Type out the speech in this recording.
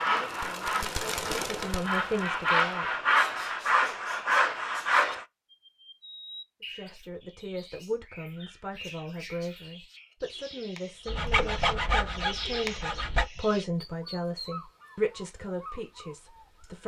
Waiting on her things to go out. The gesture at the tears that would come in spite of all her bravery. But suddenly this simple emotional pleasure was tainted, poisoned by jealousy. Richest coloured peaches, the